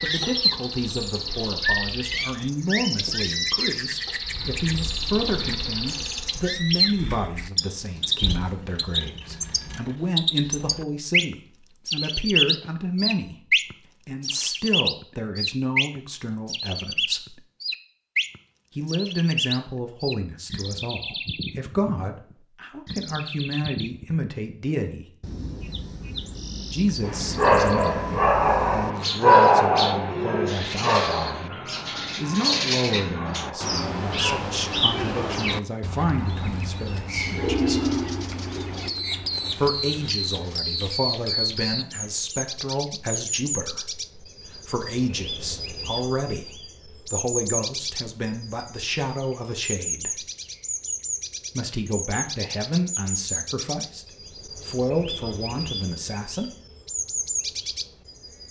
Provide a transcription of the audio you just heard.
But the difficulties of the poor apologist are enormously increased if he must further contend that many bodies of the saints came out of their graves, and went into the holy city, and appeared unto many, and still there is no external evidence. He lived an example of holiness to us all. If God, how can our humanity imitate deity? Jesus, as a man, whose words have been recorded by thousands, is not lower than us, and such contradictions as I find between his various speeches. For ages already, the Father has been as spectral as Jupiter. For ages already, the Holy Ghost has been but the shadow of a shade. Must he go back to heaven unsacrificed, foiled for want of an assassin?